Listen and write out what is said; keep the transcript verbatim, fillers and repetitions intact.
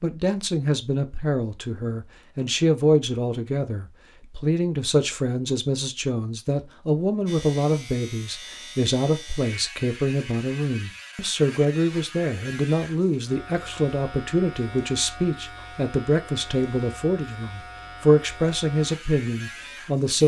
But dancing has been a peril to her, and she avoids it altogether, pleading to such friends as Missus Jones that a woman with a lot of babies is out of place capering about a room. Sir Gregory was there, and did not lose the excellent opportunity which his speech at the breakfast table afforded him for expressing his opinion on the